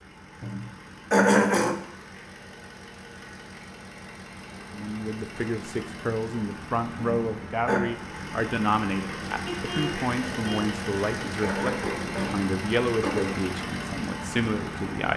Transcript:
With the figure 6 pearls in the front row of the gallery are denominated at different points from whence the light is reflected, a kind of yellowish radiation somewhat similar to the eye.